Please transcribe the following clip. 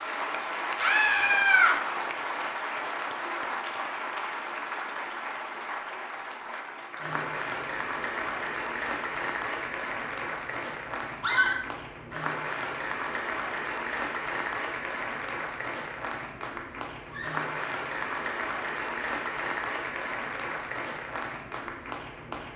(no speech)